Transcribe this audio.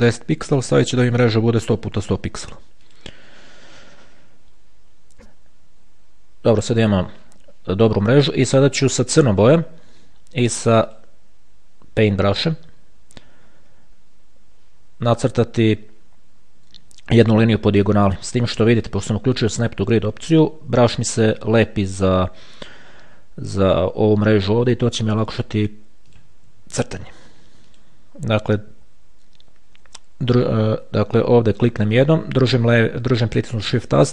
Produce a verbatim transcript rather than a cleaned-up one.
deset piksela, stavit će da mi mreža bude sto puta sto piksela. Dobro, sad imam dobru mrežu i sada ću sa crnom bojom i sa paintbrushem nacrtati jednu liniju po dijagonali. S tim što vidite, pošto sam uključio Snap to Grid opciju, brush mi se lepi za, za ovu mrežu ovdje i to će mi olakšati crtanje. Dakle, dru, dakle ovdje kliknem jednom, držim, le, držim pritisnu Shift tast